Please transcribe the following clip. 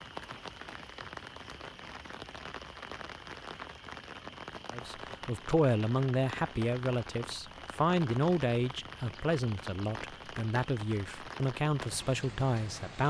With toil among their happier relatives, find in old age a pleasanter lot than that of youth, on account of special ties that bound